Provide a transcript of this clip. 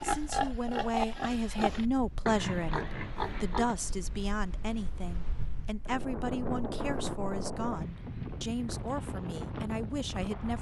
Since you went away, I have had no pleasure in it. The dust is beyond anything, and everybody one cares for is gone, James or for me, and I wish I had never